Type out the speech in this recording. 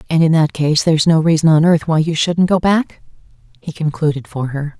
And in that case, there's no reason on earth why you shouldn't go back, he concluded for her.